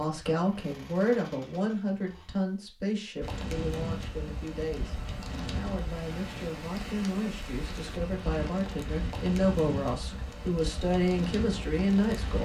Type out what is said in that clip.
Moscow came word of a 100-ton spaceship to be launched in a few days, powered by a mixture of vodka and orange juice discovered by a bartender in Novorossiysk, who was studying chemistry in night school.